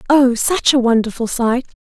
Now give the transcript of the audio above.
Oh, such a wonderful sight!